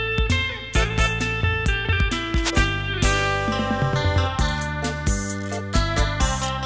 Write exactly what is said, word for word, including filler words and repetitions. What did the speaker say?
(no speech)